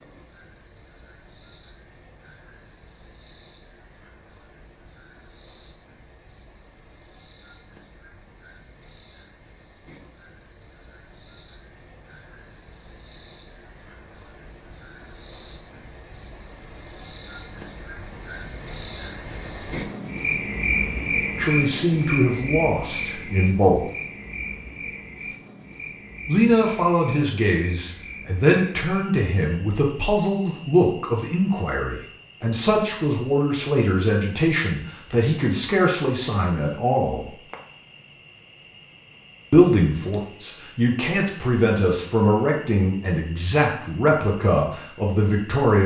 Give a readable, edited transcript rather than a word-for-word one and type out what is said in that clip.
Actually seem to have lost in bulk. Lena followed his gaze and then turned to him with a puzzled look of inquiry, and such was Warder Slater's agitation that he could scarcely sign at all. Building forts, you can't prevent us from erecting an exact replica of the Victoria